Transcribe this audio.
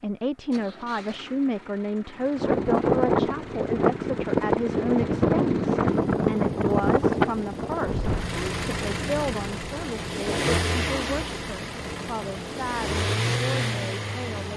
In 1805, a shoemaker named Tozer built her a chapel in Exeter at his own expense, and it was, from the first, principally built on service days that people worshipped her. Father sad and extraordinary tale